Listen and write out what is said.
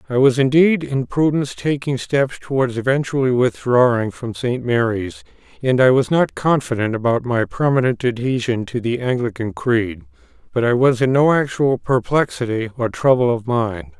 I was indeed in prudence taking steps towards eventually withdrawing from St. Mary's, and I was not confident about my permanent adhesion to the Anglican creed, but I was in no actual perplexity or trouble of mind.